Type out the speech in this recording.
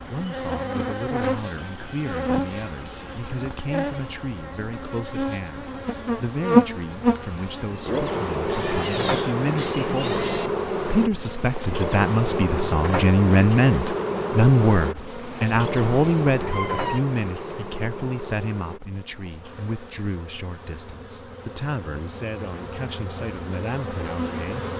One song was a little louder and clearer than the others, because it came from a tree very close at hand, the very tree from which those squirrel notes had come just a few minutes before. Peter suspected that that must be the song Jenny Wren meant. None were, and after holding Redcoat a few minutes he carefully set him up in a tree and withdrew a short distance. "The tavern said on catching sight of Madame come out, eh?"